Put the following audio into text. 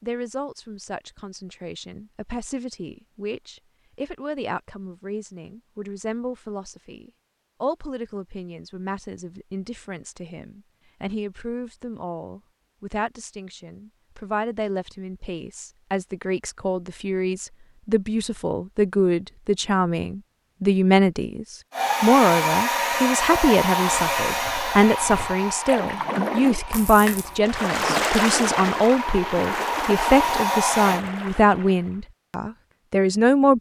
There results from such concentration a passivity which, if it were the outcome of reasoning, would resemble philosophy. All political opinions were matters of indifference to him, and he approved them all, without distinction, provided they left him in peace, as the Greeks called the Furies, the beautiful, the good, the charming, the Eumenides. Moreover, he was happy at having suffered, and at suffering still. Youth combined with gentleness produces on old people the effect of the sun without wind. There is no more